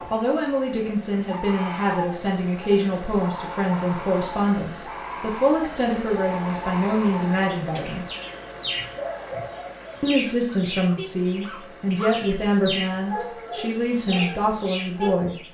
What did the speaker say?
Although Emily Dickinson had been in the habit of sending occasional poems to friends and correspondents, the full extent of her writing was by no means imagined by them. The moon is distant from the sea, and yet with amber hands she leads him, docile as a boy,